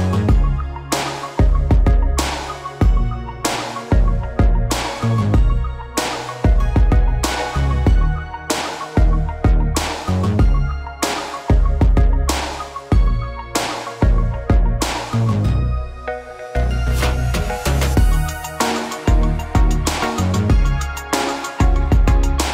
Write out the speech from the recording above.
(no speech)